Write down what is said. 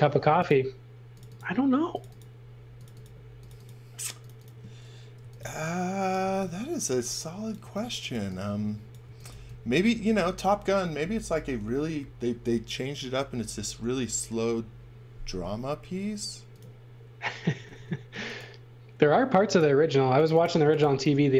cup of coffee. I don't know. That is a solid question. Maybe, you know, Top Gun, maybe it's like a really, they changed it up and it's this really slow drama piece. There are parts of the original. I was watching the original on TV the